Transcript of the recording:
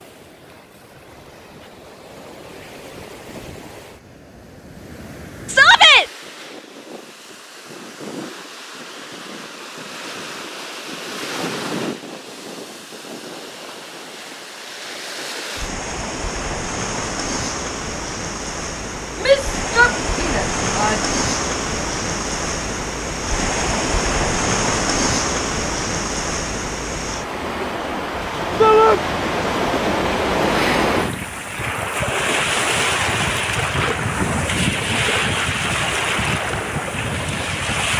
(no speech)